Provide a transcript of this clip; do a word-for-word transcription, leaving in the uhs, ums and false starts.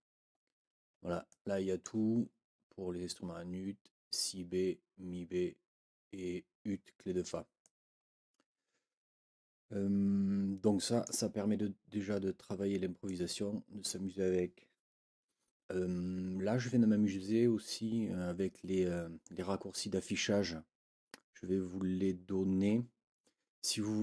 Voilà, là il y a tout pour les instruments en ut, si B, mi B et ut, clé de fa. Euh, donc ça, ça permet de, déjà de travailler l'improvisation, de s'amuser avec. Euh, là je viens de m'amuser aussi avec les, euh, les raccourcis d'affichage. Je vais vous les donner. Si vous